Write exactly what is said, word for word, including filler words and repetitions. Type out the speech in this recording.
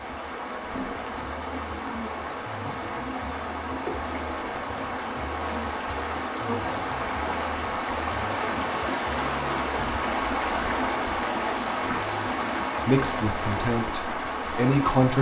Mixed with contempt, any contra